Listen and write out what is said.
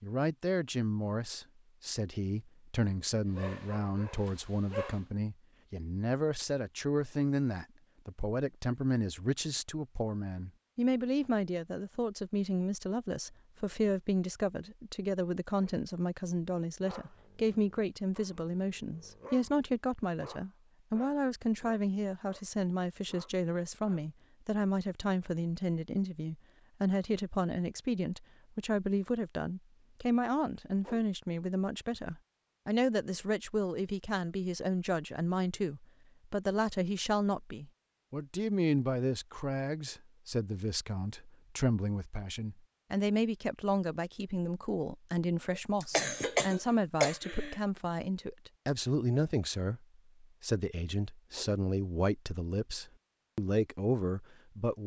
"You're right there, Jim Morris," said he, turning suddenly round towards one of the company. "You never said a truer thing than that. The poetic temperament is riches to a poor man." You may believe, my dear, that the thoughts of meeting Mr. Lovelace, for fear of being discovered, together with the contents of my cousin Dolly's letter, gave me great and visible emotions. He has not yet got my letter; and while I was contriving here how to send my officious gaoleress from me, that I might have time for the intended interview, and had hit upon an expedient, which I believe would have done, came my aunt, and furnished me with a much better. I know that this wretch will, if he can, be his own judge, and mine too; but the latter he shall not be. "What do you mean by this, Craggs?" said the Viscount, trembling with passion. "And they may be kept longer by keeping them cool, and in fresh moss, and some advise to put camphire into it." "Absolutely nothing, sir," said the agent, suddenly white to the lips. "Lake over, but